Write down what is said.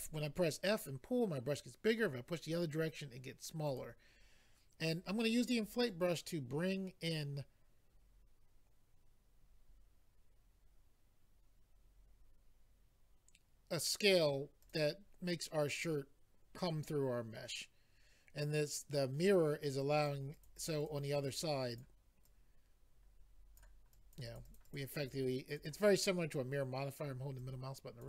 when I press F and pull, my brush gets bigger. If I push the other direction, it gets smaller. And I'm going to use the inflate brush to bring in a scale that makes our shirt come through our mesh. And the mirror is allowing, so on the other side, you know, we effectively, it's very similar to a mirror modifier. I'm holding the middle mouse button